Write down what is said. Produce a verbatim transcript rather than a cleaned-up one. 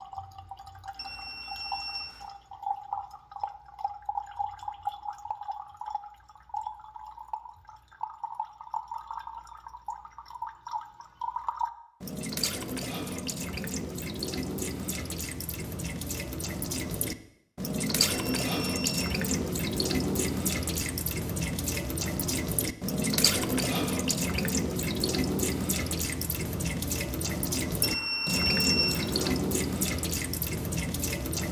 (no speech)